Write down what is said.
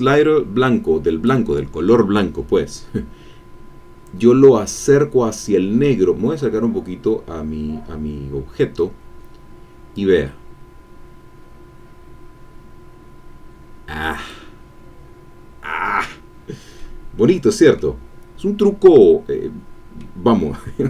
claro blanco, del color blanco, pues, yo lo acerco hacia el negro. Me voy a acercar un poquito a mi objeto y vea. Bonito, ¿cierto? Es un truco, vamos,